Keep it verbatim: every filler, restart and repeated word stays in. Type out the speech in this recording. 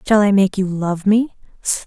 Shall I make you love me?